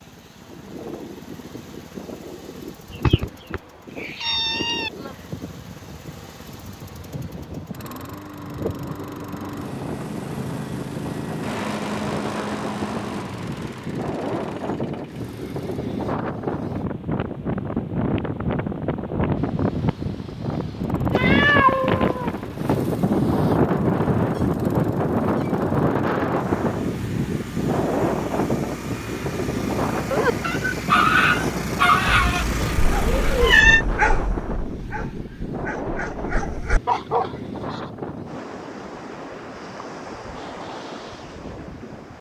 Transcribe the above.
(no speech)